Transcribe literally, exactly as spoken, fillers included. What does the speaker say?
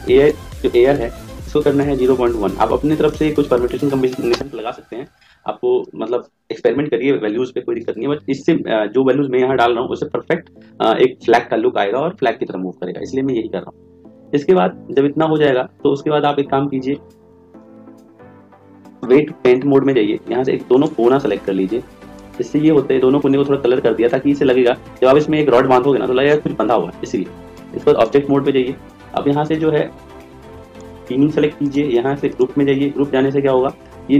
Air जो air है इसको करना है ज़ीरो पॉइंट वन। आप अपनी तरफ से कुछ परम्यूटेशन कॉम्बिनेशन लगा सकते हैं, आपको मतलब एक्सपेरिमेंट करिए वैल्यूज पे, कोई दिक्कत नहीं है। बट इससे जो वैल्यूज मैं यहाँ डाल रहा हूँ उससे परफेक्ट एक फ्लैग का लुक आएगा और फ्लैग की तरफ मूव करेगा, इसलिए मैं यही कर रहा हूँ। इसके बाद जब इतना हो जाएगा तो उसके बाद आप एक काम कीजिए, वेट पेंट मोड में जाइए, यहाँ से एक दोनों कोना सेलेक्ट कर लीजिए। इससे ये होता है दोनों कोने को थोड़ा कलर कर दिया ताकि इसे लगेगा जब आप इसमें एक रॉड बांधोगे ना तो लगेगा कुछ बंधा हुआ है, इसलिए। इस पर ऑब्जेक्ट मोड पे जाइए, अब यहाँ से जो है टीमिंग सेलेक्ट कीजिए, यहाँ से ग्रुप में जाइए। ग्रुप जाने से क्या होगा, ये